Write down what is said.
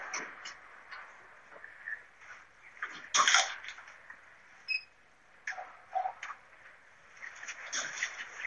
(no speech)